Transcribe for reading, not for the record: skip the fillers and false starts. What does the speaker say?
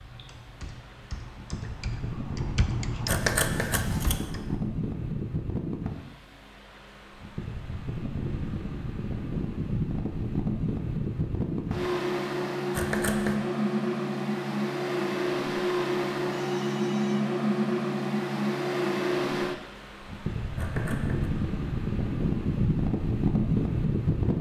(no speech)